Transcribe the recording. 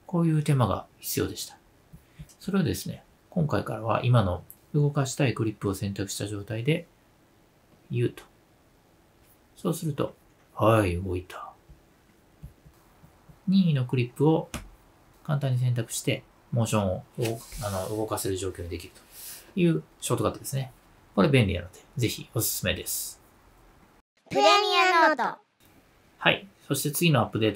こういう手間が必要でした。それをですね、今回からは今の動かしたいクリップを選択した状態で U と。そうすると、はい、動いた。任意のクリップを簡単に選択して、モーションを動かせる状況にできるというショートカットですね。これ便利なので、ぜひおすすめです。プレミアノート。はい。そして次のアップデート